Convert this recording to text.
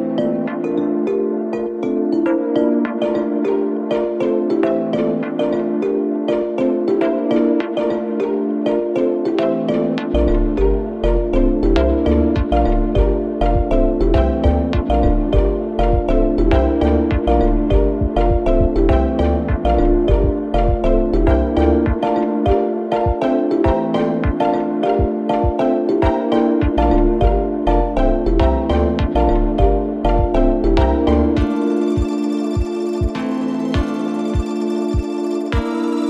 (no speech)